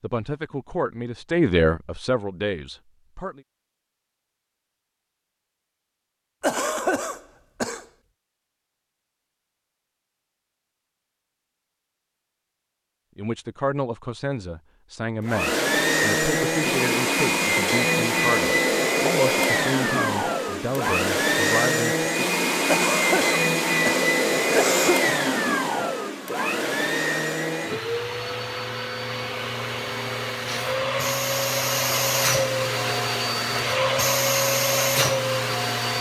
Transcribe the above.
The pontifical court made a stay there of several days, partly in which the Cardinal of Cosenza sang a mass, and the Pope officiated in state with the Duke and the Cardinal. Almost at the same time, D'Albret arrived in